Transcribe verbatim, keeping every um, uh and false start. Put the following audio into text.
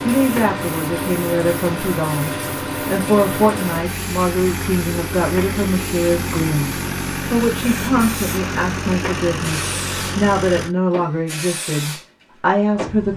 Days afterwards there came a letter from Toulon, and for a fortnight Marguerite seemed to have got rid of her mysterious gloom, for which she constantly asked my forgiveness. Now that it no longer existed, I asked her the